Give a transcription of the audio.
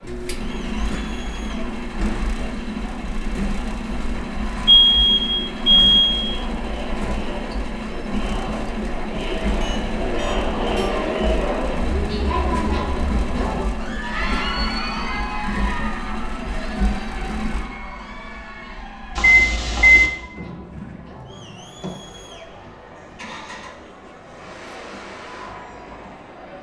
(no speech)